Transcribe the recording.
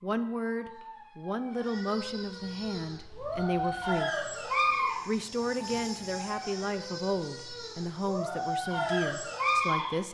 One word, one little motion of the hand, and they were free. Restored again to their happy life of old and the homes that were so dear. It's like this.